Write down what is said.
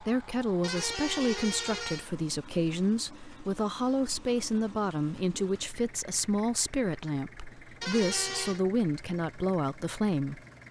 Their kettle was especially constructed for these occasions, with a hollow space in the bottom into which fits a small spirit lamp, this so the wind cannot blow out the flame.